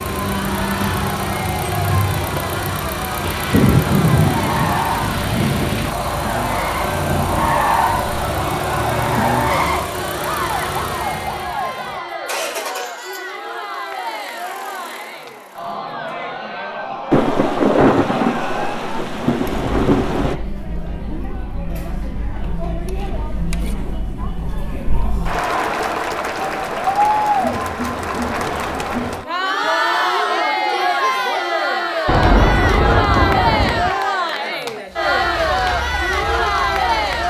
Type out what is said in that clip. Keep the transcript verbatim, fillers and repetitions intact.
(no speech)